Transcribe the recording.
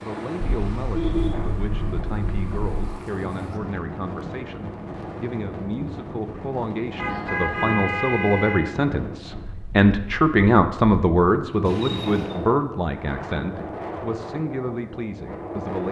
The labial melody with which the Taipei girls carry on an ordinary conversation, giving a musical prolongation to the final syllable of every sentence, and chirping out some of the words with a liquid bird-like accent, was singularly pleasing.